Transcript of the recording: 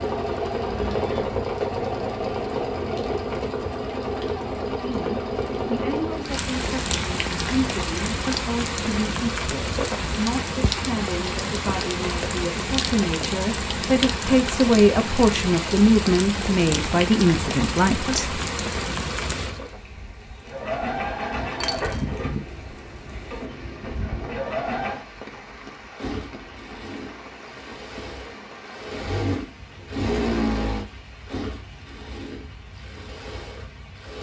Notwithstanding that the body might be of such a nature that it takes away a portion of the movement made by the incident light.